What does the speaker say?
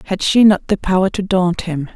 Had she not the power to daunt him?